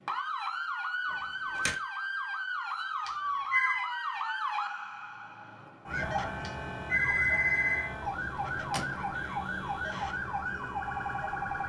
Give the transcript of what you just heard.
(no speech)